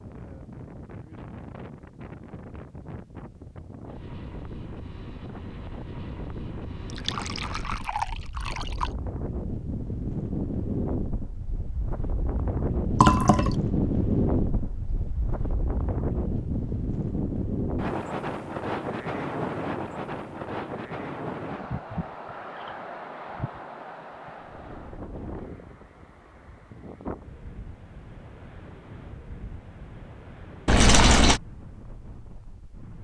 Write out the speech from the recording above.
(no speech)